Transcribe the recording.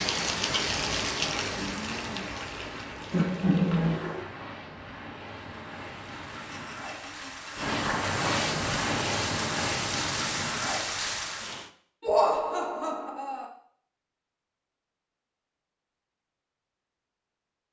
(no speech)